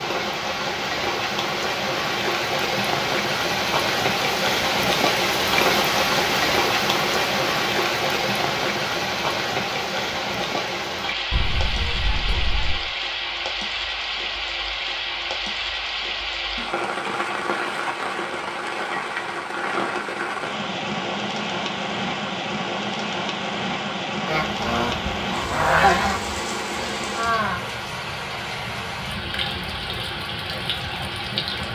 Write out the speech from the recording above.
(no speech)